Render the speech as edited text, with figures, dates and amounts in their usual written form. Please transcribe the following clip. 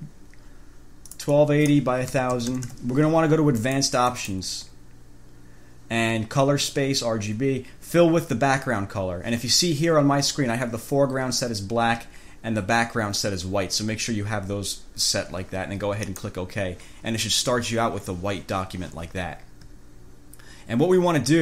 1280 by 1000. We're going to want to go to advanced options and color space RGB. Fill with the background color. And if you see here on my screen, I have the foreground set as black and the background set as white. So make sure you have those set like that, and then go ahead and click OK. And it should start you out with a white document like that. And what we want to do